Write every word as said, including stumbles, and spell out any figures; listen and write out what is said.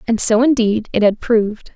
And so indeed it had proved.